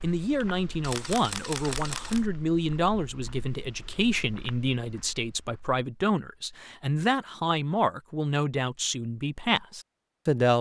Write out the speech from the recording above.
In the year 1901, over $100 million was given to education in the United States by private donors, and that high mark will no doubt soon be passed. Fidel